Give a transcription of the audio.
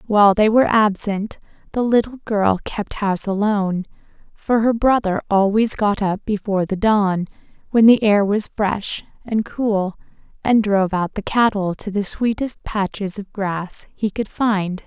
While they were absent, the little girl kept house alone, for her brother always got up before the dawn, when the air was fresh and cool, and drove out the cattle to the sweetest patches of grass he could find